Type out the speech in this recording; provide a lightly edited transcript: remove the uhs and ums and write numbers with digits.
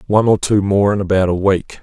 1 or 2 more in about a week.